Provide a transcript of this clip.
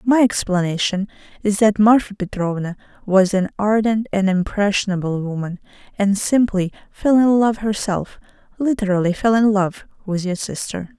My explanation is that Marfa Petrovna was an ardent and impressionable woman, and simply fell in love herself, literally fell in love with your sister.